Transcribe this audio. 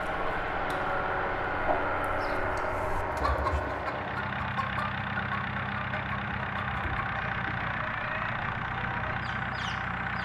(no speech)